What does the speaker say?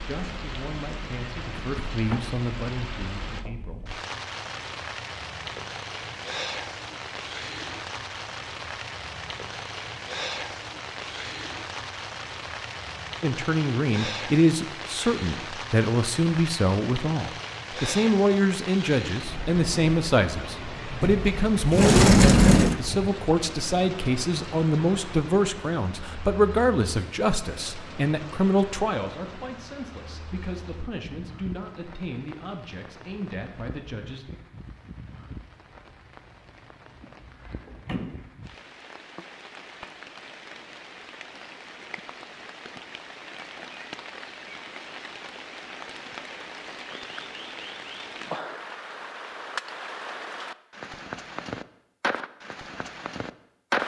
Just as one might fancy the first leaves on the budding trees in April. In turning green, it is certain that it will soon be so with all. The same lawyers and judges, and the same assizes. But it becomes more that the civil courts decide cases on the most diverse grounds, but regardless of justice, and that criminal trials are quite senseless, because the punishments do not attain the objects aimed at by the judges.